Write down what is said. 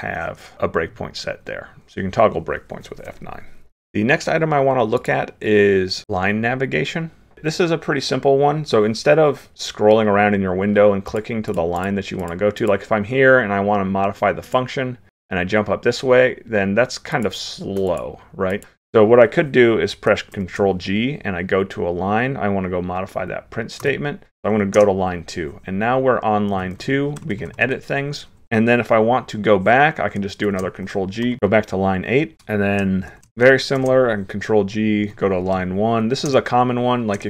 have a breakpoint set there. So you can toggle breakpoints with F9. The next item I want to look at is line navigation. This is a pretty simple one. So instead of scrolling around in your window and clicking to the line that you want to go to, like if I'm here and I want to modify the function and I jump up this way, then that's kind of slow, right? So what I could do is press Control G and I go to a line. I want to go modify that print statement. So I'm going to go to line 2. And now we're on line 2. We can edit things. And then if I want to go back, I can just do another Control G, go back to line 8, and then very similar, and Control G, go to line 1. This is a common one. Like